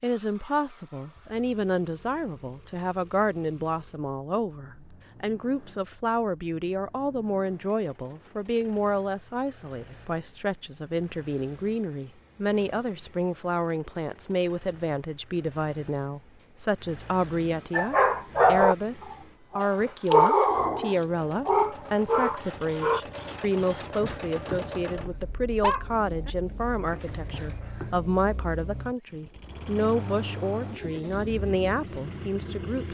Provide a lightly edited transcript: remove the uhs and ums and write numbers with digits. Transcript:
It is impossible, and even undesirable, to have a garden in blossom all over, and groups of flower beauty are all the more enjoyable for being more or less isolated by stretches of intervening greenery. Many other spring flowering plants may with advantage be divided now, such as Aubrietia, Arabis, Auricula, Tiarella, and Saxifrage, 3 most closely associated with the pretty old cottage and farm architecture of my part of the country. No bush or tree, not even the apple, seems to group